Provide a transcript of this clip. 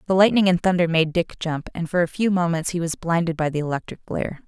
The lightning and thunder made Dick jump, and for a few moments he was blinded by the electric glare.